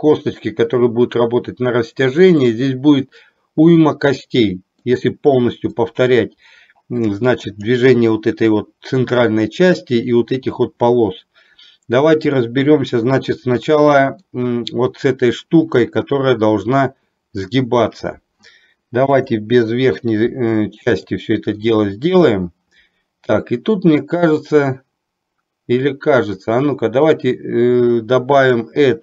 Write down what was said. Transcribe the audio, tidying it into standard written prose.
косточки, которые будут работать на растяжение. Здесь будет уйма костей. Если полностью повторять, значит, движение вот этой вот центральной части и вот этих вот полос. Давайте разберемся, значит, сначала вот с этой штукой, которая должна сгибаться. Давайте без верхней части все это дело сделаем. Так, и тут мне кажется, или кажется, а ну-ка, давайте добавим это.